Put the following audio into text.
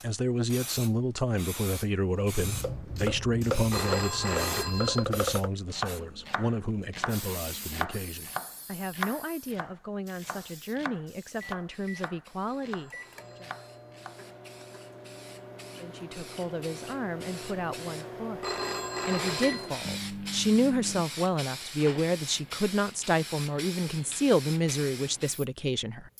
As there was yet some little time before the theater would open, they strayed upon the velvet sands and listened to the songs of the sailors, one of whom extemporized for the occasion. I have no idea of going on such a journey except on terms of equality. And she took hold of his arm and put out one foot. And if he did fall, she knew herself well enough to be aware that she could not stifle nor even conceal the misery which this would occasion her.